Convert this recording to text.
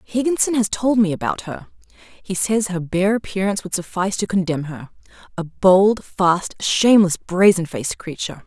Higginson has told me about her. He says her bare appearance would suffice to condemn her. A bold, fast, shameless, brazen-faced creature.